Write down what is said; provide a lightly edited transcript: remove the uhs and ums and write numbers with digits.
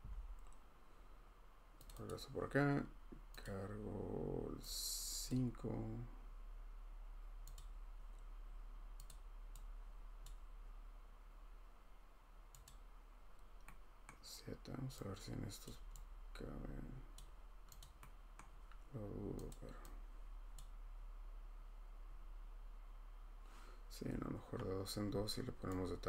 Regreso por acá, cargo el 5. Vamos a ver si en estos caben. Lo dudo, pero sí, a lo mejor de 2 en 2 y le ponemos de